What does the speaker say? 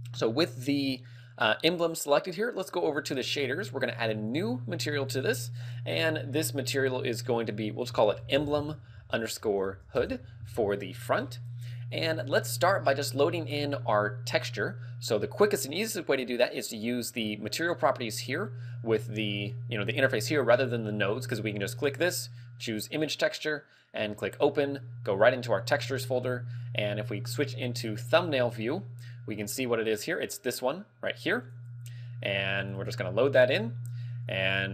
So with the emblem selected here, let's go over to the shaders. We're going to add a new material to this, and this material is going to be, we'll just call it emblem_hood for the front. And let's start by just loading in our texture. So the quickest and easiest way to do that is to use the material properties here with the, the interface here rather than the nodes, because we can just click this, choose image texture, and click open, go right into our textures folder. And if we switch into thumbnail view, we can see what it is here. It's this one right here. And we're just going to load that in. And